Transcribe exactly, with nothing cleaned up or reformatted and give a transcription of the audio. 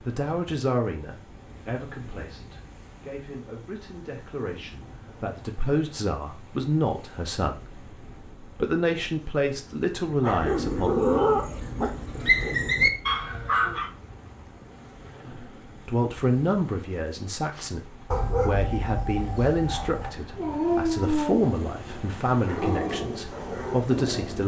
The Dowager Tsarina, ever complacent, gave him a written declaration that the deposed Tsar was not her son, but the nation placed little reliance upon them. Dwelt for a number of years in Saxony, where he had been well instructed as to the former life and family connections of the deceased